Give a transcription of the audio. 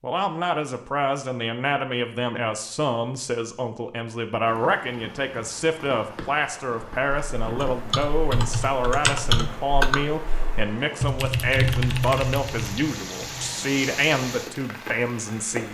"Well, I'm not as apprised in the anatomy of them as some," says Uncle Emsley, "but I reckon you take a sifter of plaster of Paris and a little dough and saleratus and cornmeal and mix them with eggs and buttermilk as usual, seed and the 2 damson seed.